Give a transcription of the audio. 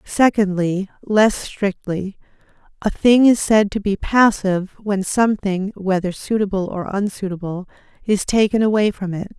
Secondly, less strictly, a thing is said to be passive when something, whether suitable or unsuitable, is taken away from it.